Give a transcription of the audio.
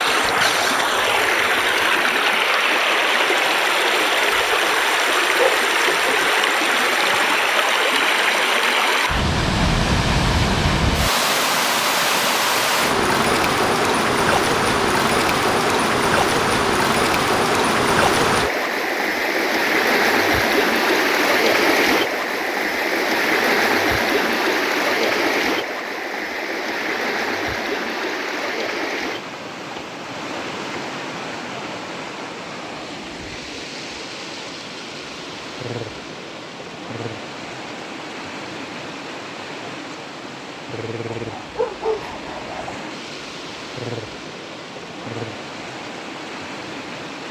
(no speech)